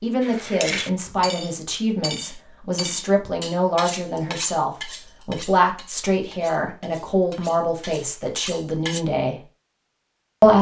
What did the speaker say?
Even the kid, in spite of his achievements, was a stripling no larger than herself, with black, straight hair and a cold marble face that chilled the noonday.